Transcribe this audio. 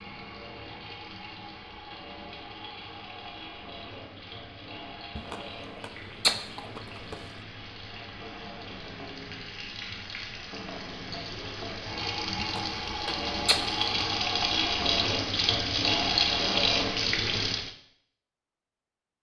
(no speech)